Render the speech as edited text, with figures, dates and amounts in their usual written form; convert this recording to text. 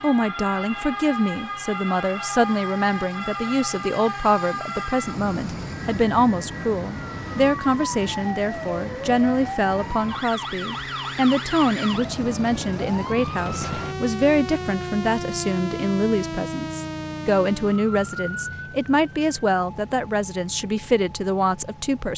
"Oh, my darling, forgive me," said the mother, suddenly remembering that the use of the old proverb at the present moment had been almost cruel. Their conversation, therefore, generally fell upon Crosbie, and the tone in which he was mentioned in the great house was very different from that assumed in Lily's presence. Go into a new residence, it might be as well that that residence should be fitted to the wants of two persons.